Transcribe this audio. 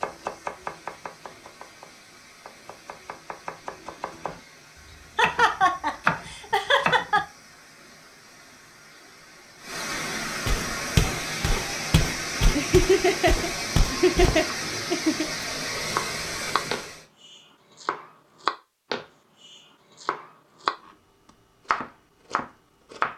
(no speech)